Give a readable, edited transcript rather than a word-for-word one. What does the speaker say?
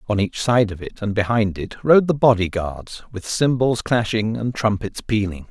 On each side of it and behind it rode the bodyguards, with cymbals clashing and trumpets pealing.